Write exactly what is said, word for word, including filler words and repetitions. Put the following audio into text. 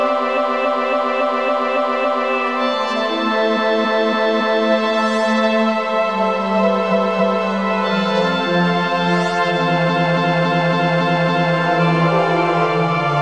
(no speech)